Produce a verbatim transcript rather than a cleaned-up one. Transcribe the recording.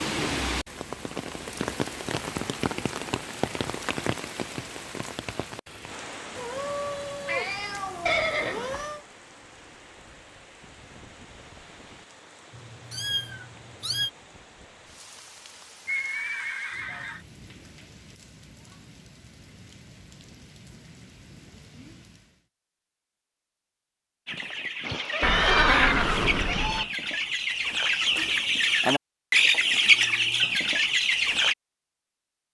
(no speech)